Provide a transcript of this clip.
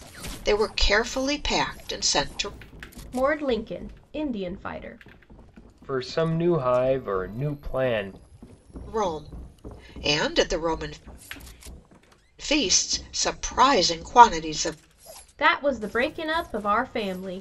They were carefully packed and sent to Mord Lincoln, Indian fighter, for some new hive or new plan. Rome. And at the Roman feasts, surprising quantities of... That was the breaking up of our family.